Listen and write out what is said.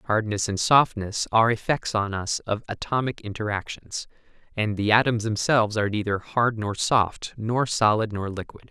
Hardness and softness are effects on us of atomic interactions, and the atoms themselves are neither hard nor soft, nor solid nor liquid.